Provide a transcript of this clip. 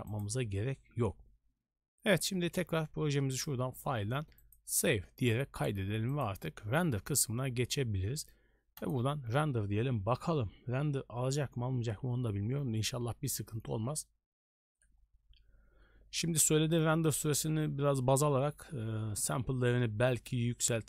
yapmamıza gerek yok. Evet, şimdi tekrar projemizi şuradan file'dan save diyerek kaydedelim ve artık render kısmına geçebiliriz. Ve buradan render diyelim, bakalım render alacak mı almayacak mı onu da bilmiyorum. İnşallah bir sıkıntı olmaz. Şimdi söylediğim render süresini biraz baz alarak sample değerini belki